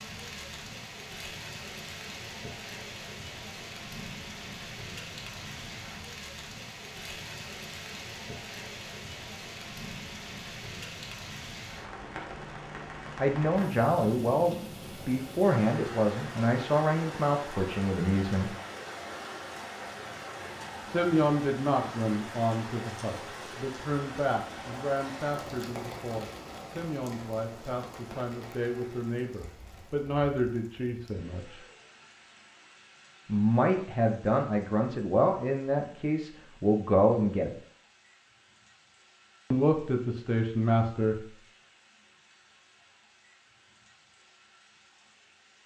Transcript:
I'd known Jolly well beforehand, it wasn't, and I saw Rainey's mouth twitching with amusement. Simeon did not run on to the hut, but turned back and ran faster than before. Simeon's wife passed the time of day with her neighbor, but neither did she say much. Might have done, I grunted. Well, in that case, we'll go and get it. I looked at the station master.